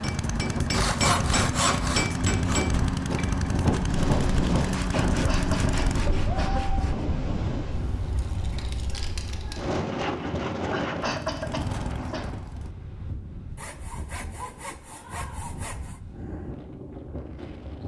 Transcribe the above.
(no speech)